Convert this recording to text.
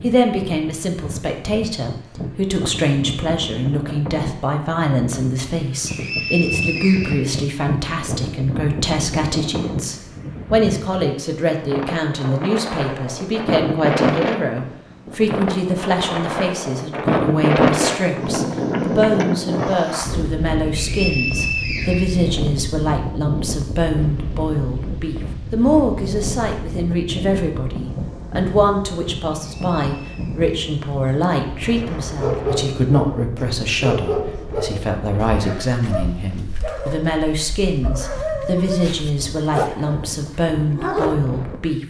He then became a simple spectator who took strange pleasure in looking death by violence in the face, in its lugubriously fantastic and grotesque attitudes. When his colleagues had read the account in the newspapers, he became quite a hero. Frequently the flesh on the faces had gone away by strips, the bones had burst through the mellow skins, the visages were like lumps of boned, boiled beef. The morgue is a sight within reach of everybody, and one to which passers-by, rich and poor alike, treat themselves. But he could not repress a shudder as he felt their eyes examining him. The mellow skins, the visages were like lumps of boned, boiled beef.